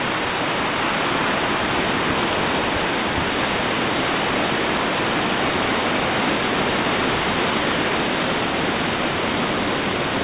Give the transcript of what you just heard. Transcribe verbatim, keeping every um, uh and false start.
(no speech)